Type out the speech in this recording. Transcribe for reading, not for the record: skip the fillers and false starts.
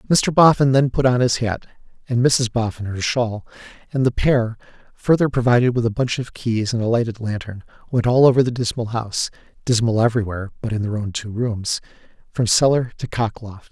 Mr. Boffin then put on his hat, and Mrs. Boffin her shawl, and the pair, further provided with a bunch of keys and a lighted lantern, went all over the dismal house, dismal everywhere but in their own 2 rooms, from cellar to cockloft.